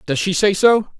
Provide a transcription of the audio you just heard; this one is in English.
Does she say so?